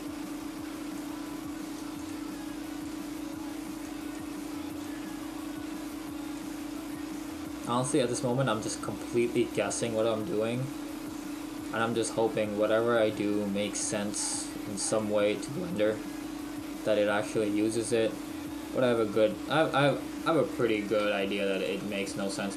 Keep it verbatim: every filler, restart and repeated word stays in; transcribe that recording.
Honestly, at this moment, I'm just completely guessing what I'm doing. And I'm just hoping whatever I do makes sense in some way to Blender. That it actually uses it. But I have a good, I have, I have, I have a pretty good idea that it makes no sense